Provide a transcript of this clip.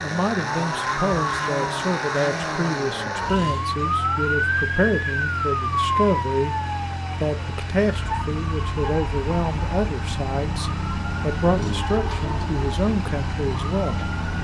It might have been supposed that Servadac's previous experiences would have prepared him for the discovery that the catastrophe which had overwhelmed other sites had brought destruction to his own country as well.